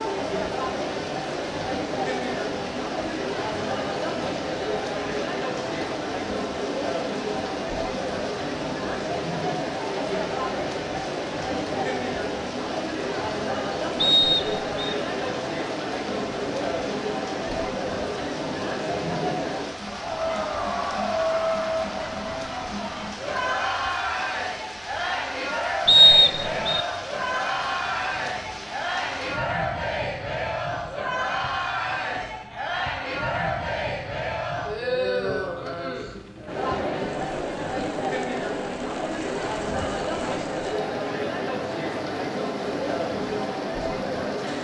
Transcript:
(no speech)